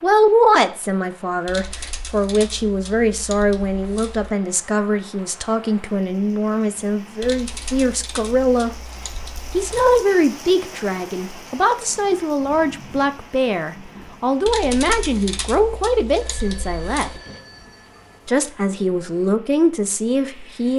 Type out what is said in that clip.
"Well, what?" said my father, for which he was very sorry when he looked up and discovered he was talking to an enormous and very fierce gorilla. "He's not a very big dragon, about the size of a large black bear, although I imagine he's grown quite a bit since I left." Just as he was looking to see if he